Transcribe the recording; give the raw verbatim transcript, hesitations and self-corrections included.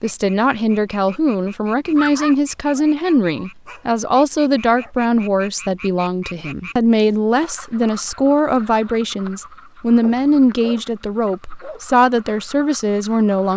This did not hinder Calhoun from recognizing his cousin Henry as also the dark brown horse that belonged to him. Had made less than a score of vibrations when the men engaged at the rope saw that their services were no longer